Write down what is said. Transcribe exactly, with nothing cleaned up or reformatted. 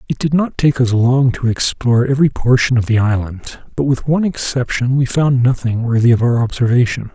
It did not take us long to explore every portion of the island, but with one exception we found nothing worthy of our observation.